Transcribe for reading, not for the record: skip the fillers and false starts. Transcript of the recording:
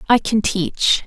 I can teach.